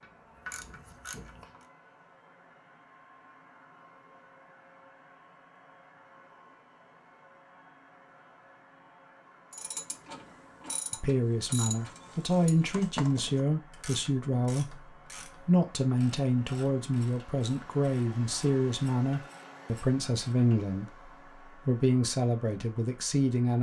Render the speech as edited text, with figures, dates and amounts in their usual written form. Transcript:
Imperious manner. But I entreat you, monsieur, pursued Raoul, not to maintain towards me your present grave and serious manner. The Princess of England were being celebrated with exceeding